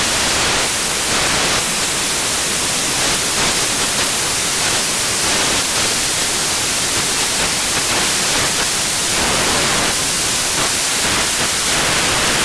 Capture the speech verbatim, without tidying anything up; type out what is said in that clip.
(no speech)